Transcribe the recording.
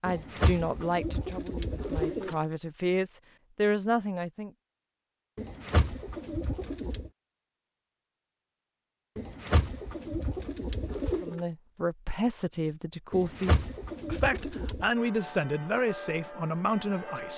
I do not like to trouble you with my private affairs. There is nothing, I think. From the rapacity of the De Courcys. Fact, and we descended very safe on a mountain of ice.